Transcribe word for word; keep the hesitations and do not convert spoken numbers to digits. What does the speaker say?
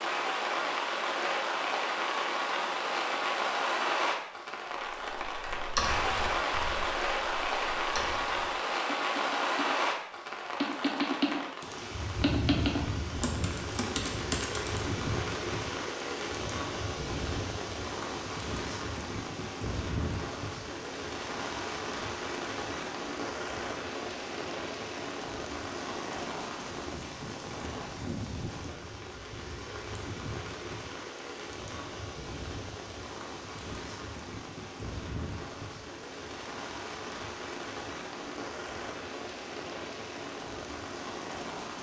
(no speech)